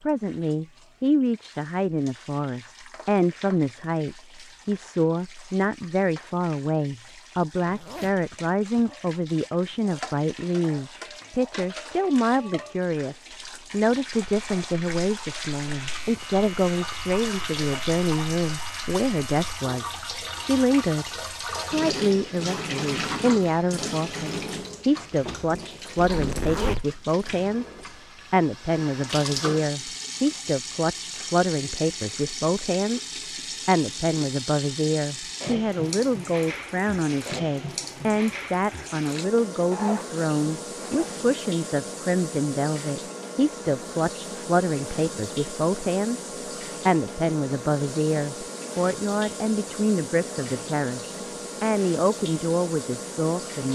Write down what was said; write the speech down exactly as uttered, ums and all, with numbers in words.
Presently he reached a height in the forest, and from this height he saw, not very far away, a black ferret rising over the ocean of bright leaves. Pitcher, still mildly curious, noticed a difference in her ways this morning. Instead of going straight into the adjoining room where her desk was, she lingered, slightly irresolute, in the outer office. He still clutched fluttering papers with both hands, and the pen was above his ear. He still clutched fluttering papers with both hands, and the pen was above his ear. He had a little gold crown on his head, and sat on a little golden throne with cushions of crimson velvet. He still clutched fluttering papers with both hands, and the pen was above his ear. Courtyard, and between the bricks of the terrace, and the oaken door was as soft and